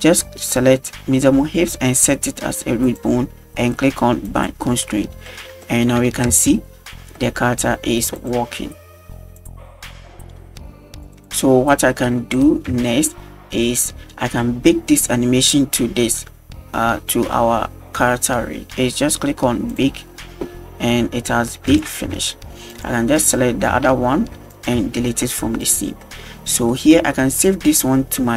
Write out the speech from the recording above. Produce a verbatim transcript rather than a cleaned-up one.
Just select minimal hips and set it as a root bone and click on band constraint, and now you can see the cutter is working. So what I can do next is I can bake this animation to this uh to our character rig. It's just click on bake and it has bake finish. I can just select the other one and delete it from the scene. So here I can save this one to my